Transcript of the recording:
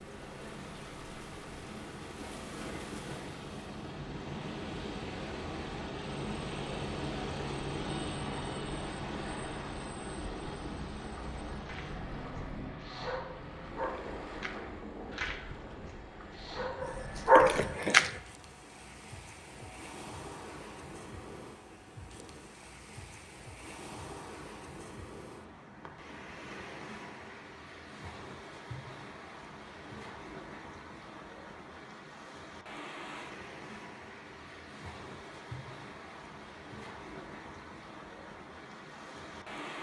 (no speech)